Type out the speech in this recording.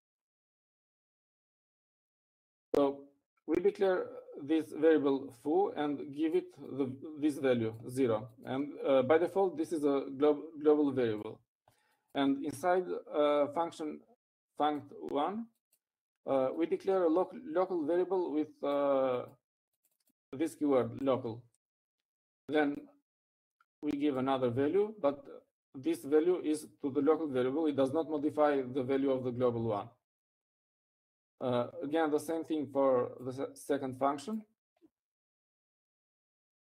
So we declare this variable foo and give it this value 0. And by default, this is a global variable. And inside function funct1, we declare a local variable with this keyword local. Then we give another value, but this value is to the local variable. It does not modify the value of the global one. Again, the same thing for the second function.